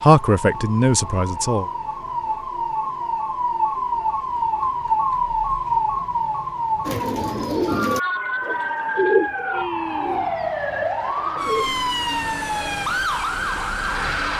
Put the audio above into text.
Harker affected no surprise at all.